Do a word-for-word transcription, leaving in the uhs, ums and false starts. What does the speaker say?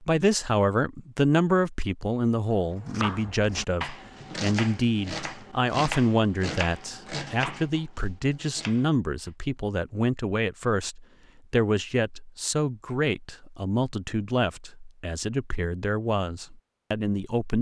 By this, however, the number of people in the whole may be judged of, and indeed, I often wondered that, after the prodigious numbers of people that went away at first, there was yet so great a multitude left, as it appeared there was. That in the open